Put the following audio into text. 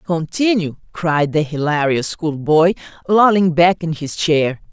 "Continue," cried the hilarious schoolboy, lolling back in his chair.